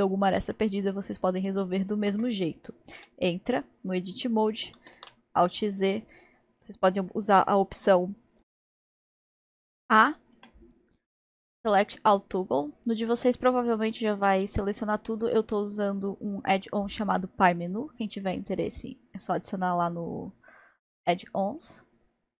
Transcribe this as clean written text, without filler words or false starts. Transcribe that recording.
alguma aresta perdida, vocês podem resolver do mesmo jeito. Entra no Edit Mode, Alt Z, vocês podem usar a opção A, Select All Toggle. No de vocês provavelmente já vai selecionar tudo. Eu estou usando um add-on chamado PyMenu. Quem tiver interesse é só adicionar lá no Add-ons.